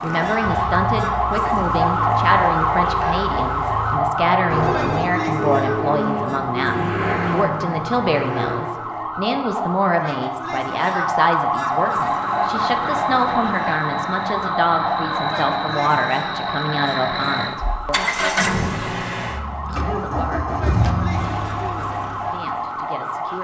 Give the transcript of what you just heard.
remembering the stunted, quick-moving, chattering French Canadians and the scattering American-born employees among them, who worked in the Tilbury mills, Nan was the more amazed by the average size of these workmen. She shook the snow from her garments much as a dog frees himself from water after coming out of a pond. He blew the guard, stamped to get a secure